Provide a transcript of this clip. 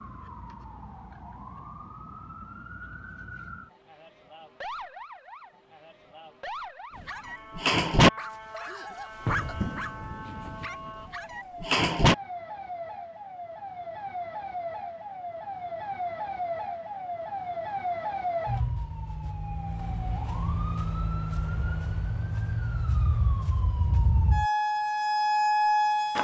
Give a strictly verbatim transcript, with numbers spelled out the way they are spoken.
(no speech)